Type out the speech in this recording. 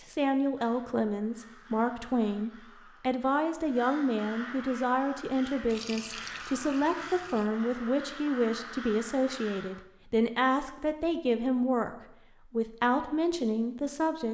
Samuel L. Clemens, Mark Twain, advised a young man who desired to enter business to select the firm with which he wished to be associated, then ask that they give him work, without mentioning the subject